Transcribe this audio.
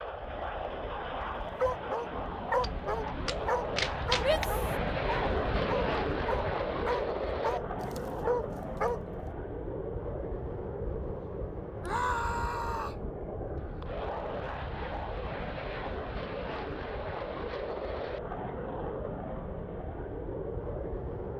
(no speech)